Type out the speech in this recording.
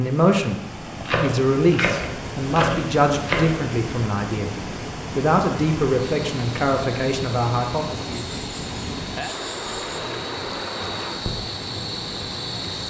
An emotion is a release and must be judged differently from an idea, without a deeper reflection and clarification of our hypotheses.